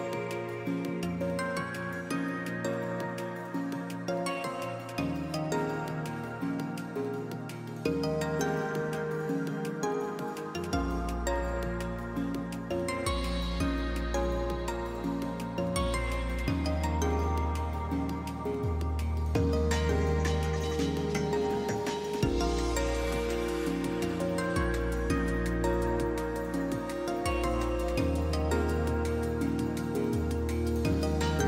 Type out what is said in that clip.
(no speech)